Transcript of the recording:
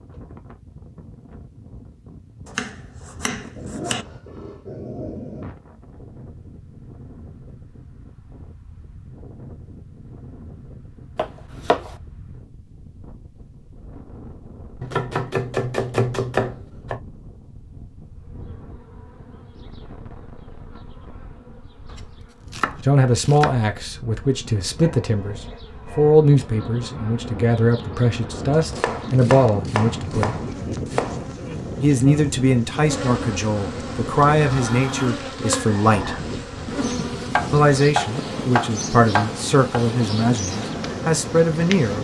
John had a small axe with which to split the timbers, 4 old newspapers in which to gather up the precious dust, and a bottle in which to put it. He is neither to be enticed nor cajoled. The cry of his nature is for light. Civilization, which is part of the circle of his imaginings, has spread a veneer